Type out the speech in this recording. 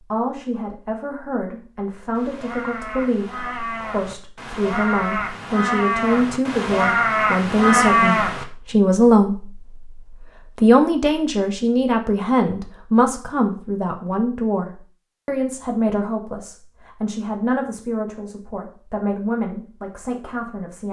All she had ever heard and found it difficult to believe coursed through her mind. When she returned to the door, one thing was certain: she was alone. The only danger she need apprehend must come through that one door. Experience had made her hopeless, and she had none of the spiritual support that made women like St. Catherine of Siena